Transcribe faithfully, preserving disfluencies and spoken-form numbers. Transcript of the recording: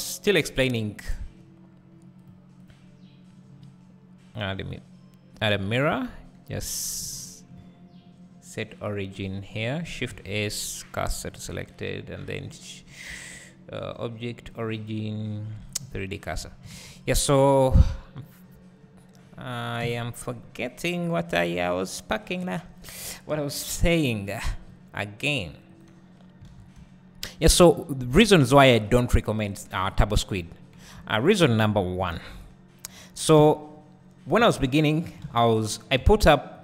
still explaining. Add a, add a mirror. Yes. Set origin here. Shift S, cast set selected, and then uh, object origin three D cursor. Yes. So I am forgetting what I, I was packing now. What I was saying again. Yes, so the reasons why I don't recommend uh, TurboSquid. Uh, reason number one. So when I was beginning, I was I put up